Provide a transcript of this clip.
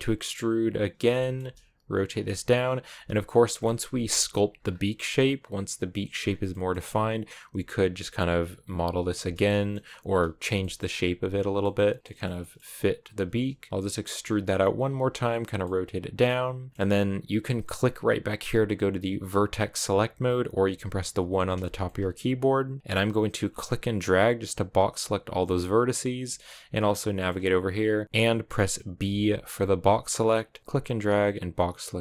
to extrude again, rotate this down, and of course once we sculpt the beak shape, once the beak shape is more defined, we could just kind of model this again or change the shape of it a little bit to kind of fit the beak. I'll just extrude that out one more time, kind of rotate it down, and then you can click right back here to go to the vertex select mode, or you can press the 1 on the top of your keyboard, and I'm going to click and drag just to box select all those vertices, and also navigate over here and press B for the box select, click and drag and box select